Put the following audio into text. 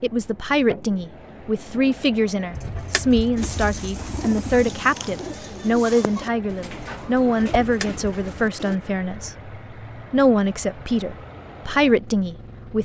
It was the pirate dinghy, with 3 figures in her, Smee and Starkey, and the third a captain, no other than Tiger Lily. No one ever gets over the first unfairness. No one except Peter. Pirate dinghy, with